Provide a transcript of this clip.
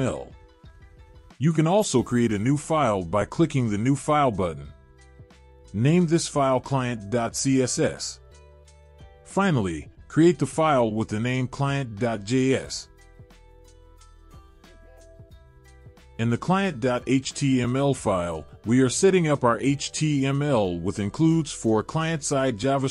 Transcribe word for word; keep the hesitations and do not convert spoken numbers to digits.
L. You can also create a new file by clicking the New File button. Name this file client.css. Finally, create the file with the name client.js. In the client.html file, we are setting up our H T M L with includes for client-side JavaScript